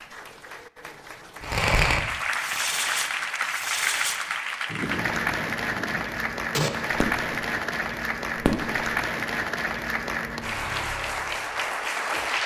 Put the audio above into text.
(no speech)